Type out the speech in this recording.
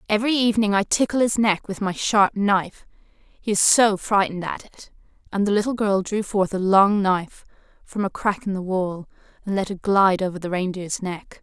Every evening I tickle his neck with my sharp knife. He is so frightened at it." And the little girl drew forth a long knife from a crack in the wall and let it glide over the reindeer's neck.